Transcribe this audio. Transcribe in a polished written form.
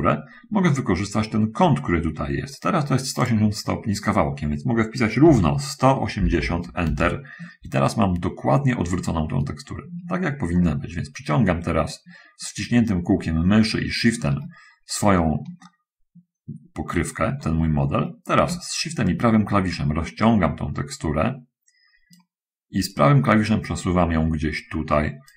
mogę wykorzystać ten kąt, który tutaj jest. Teraz to jest 180 stopni z kawałkiem, więc mogę wpisać równo 180, Enter. I teraz mam dokładnie odwróconą tą teksturę. Tak jak powinna być, więc przyciągam teraz z wciśniętym kółkiem myszy i Shiftem swoją pokrywkę, ten mój model. Teraz z Shiftem i prawym klawiszem rozciągam tą teksturę i z prawym klawiszem przesuwam ją gdzieś tutaj